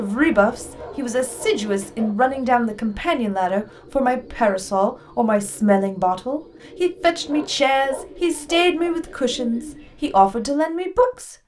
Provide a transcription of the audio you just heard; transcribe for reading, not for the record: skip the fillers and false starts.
of rebuffs, he was assiduous in running down the companion ladder for my parasol or my smelling bottle. He fetched me chairs, he stayed me with cushions, he offered to lend me books,